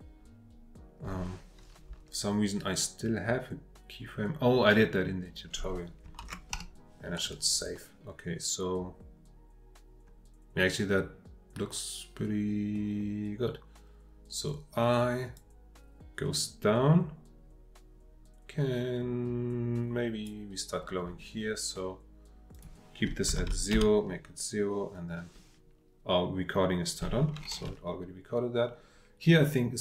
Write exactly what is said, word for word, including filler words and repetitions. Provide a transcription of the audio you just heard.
Um, for some reason I still have a keyframe. Oh, I did that in the tutorial. And I should save. Okay, so actually that looks pretty good. So I goes down. Can maybe we start glowing here, so keep this at zero, make it zero, and then our recording is turned on, so it already recorded that. Here I think